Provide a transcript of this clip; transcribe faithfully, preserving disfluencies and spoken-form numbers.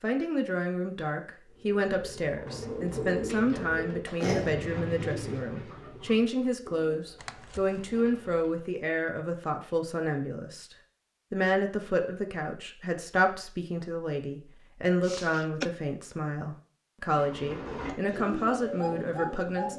Finding the drawing room dark, he went upstairs and spent some time between the bedroom and the dressing room, changing his clothes, going to and fro with the air of a thoughtful somnambulist. The man at the foot of the couch had stopped speaking to the lady and looked on with a faint smile. Psychology, in a composite mood of repugnance